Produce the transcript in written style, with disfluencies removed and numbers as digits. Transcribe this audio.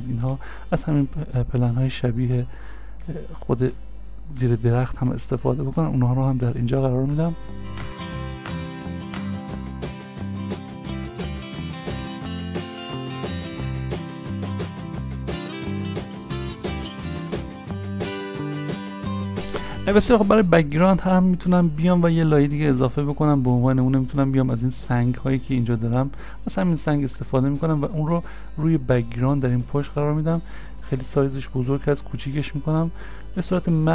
اینها از همین پلن های شبیه خود زیر درخت هم استفاده بکنن. اونها رو هم در اینجا قرار میدم. بسیار خب، برای بک‌گراند هم میتونم بیام و یه لایه دیگه اضافه بکنم. به عنوان نمونه میتونم بیام از این سنگ هایی که اینجا دارم از همین سنگ استفاده میکنم و اون رو روی بک‌گراند در این پشت قرار میدم. خیلی سایزش بزرگ هست، کوچیکش میکنم به صورت